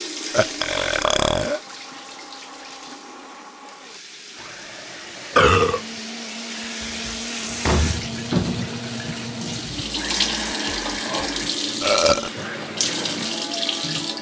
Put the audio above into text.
(no speech)